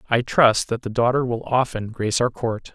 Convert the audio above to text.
I trust that the daughter will often grace our court.